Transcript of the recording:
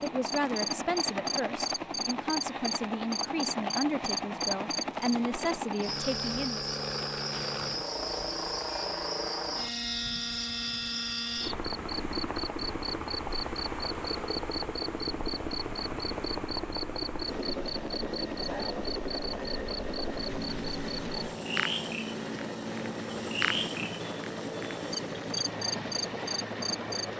It was rather expensive at first, in consequence of the increase in the undertaker's bill and the necessity of taking in the